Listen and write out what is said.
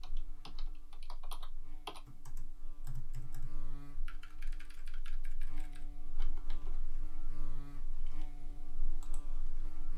(no speech)